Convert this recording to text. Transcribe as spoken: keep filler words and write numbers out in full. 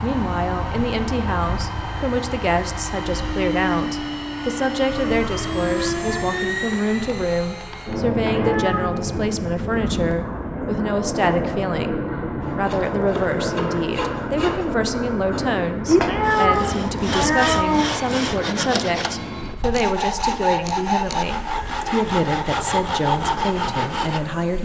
Meanwhile, in the empty house, from which the guests had just cleared out, the subject of their discourse was walking from room to room, surveying the general displacement of furniture, with no ecstatic feeling. Rather the reverse, indeed. They were conversing in low tones, and seemed to be discussing some important subject, for they were gesticulating vehemently. He admitted that said Jones claimed him and had hired